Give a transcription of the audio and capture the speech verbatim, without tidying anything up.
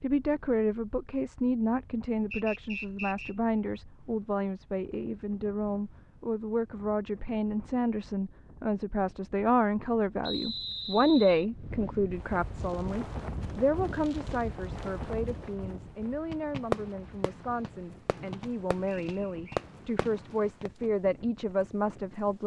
To be decorative, a bookcase need not contain the productions of the master binders, old volumes by Ave and de Rome, or the work of Roger Payne and Sanderson, unsurpassed as they are in color value. One day, concluded Kraft solemnly, there will come to Cyphers for a plate of beans a millionaire lumberman from Wisconsin, and he will marry Millie, to first voice the fear that each of us must have held